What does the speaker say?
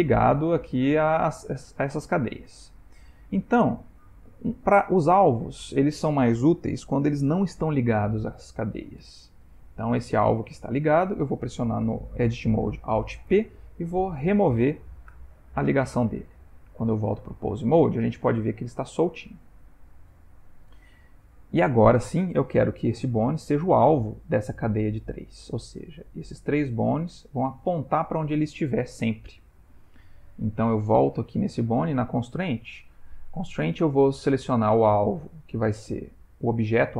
ligado aqui a essas cadeias. Então, os alvos, eles são mais úteis quando eles não estão ligados às cadeias. Então, esse alvo que está ligado, eu vou pressionar no Edit Mode Alt-P e vou remover a ligação dele. Quando eu volto para o Pose Mode, a gente pode ver que ele está soltinho. E agora sim, eu quero que esse bone seja o alvo dessa cadeia de 3. Ou seja, esses 3 bones vão apontar para onde ele estiver sempre. Então eu volto aqui nesse bone, na Constraint. Constraint eu vou selecionar o alvo, que vai ser o objeto